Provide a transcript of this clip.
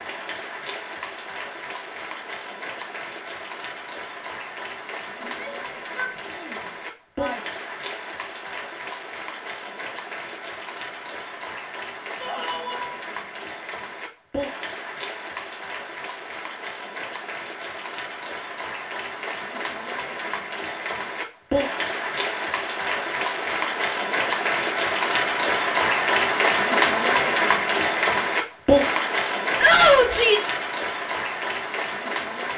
Oh, jeez!